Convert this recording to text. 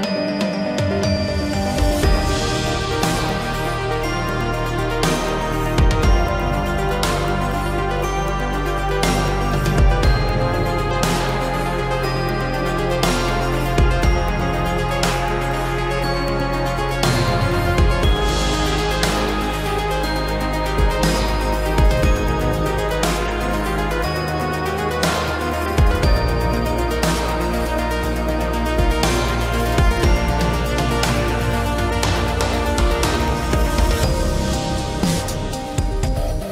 (no speech)